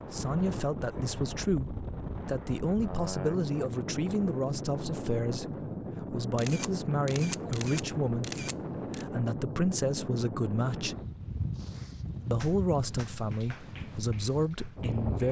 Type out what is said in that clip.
Sonia felt that this was true, that the only possibility of retrieving the Rostovs' affairs was by Nicholas marrying a rich woman, and that the princess was a good match. The whole Rostov family was absorbed in